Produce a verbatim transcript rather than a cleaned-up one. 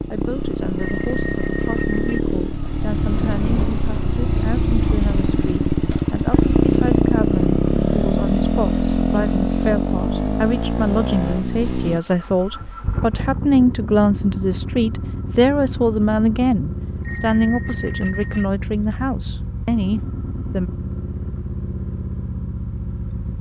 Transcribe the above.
I bolted under the horses of a passing vehicle, down some turnings and passages, out into another street, and up beside the cabman, who was on his box, riding the fare part. I reached my lodgings in safety, as I thought, but happening to glance into the street, there I saw the man again, standing opposite and reconnoitring the house. Any, the